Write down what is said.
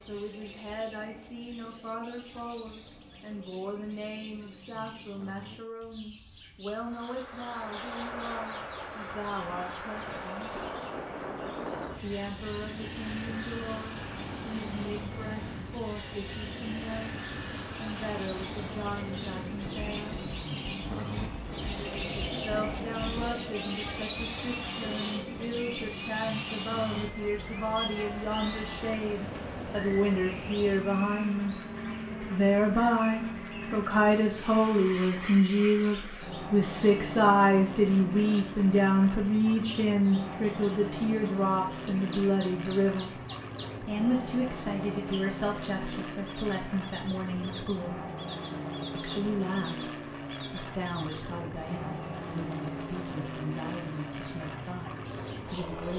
So with his head I'd see no farther forward, and bore the name of Sassel Mascheroni. Well knowest thou who he was, as thou art questioned. The emperor of the kingdom below, in his mid-breast forth the Teuton race, and better with the giant I compare. Itself down rusheth into such a cistern, and still perchance above appears the body of yonder shade that winters here behind me. Thereby Procaetus wholly was congealed, with 6 eyes did he weep, and down 3 chins trickled the teardrops in the bloody drivel. Anne was too excited to do herself justice as to lessons that morning in school. Actually laughed, a sound which caused Diana, who had been in speechless anxiety until she outside, to give a great